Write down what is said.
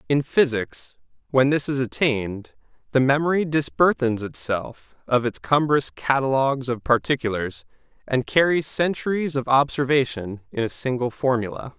In physics, when this is attained, the memory disburthens itself of its cumbrous catalogs of particulars and carries centuries of observation in a single formula.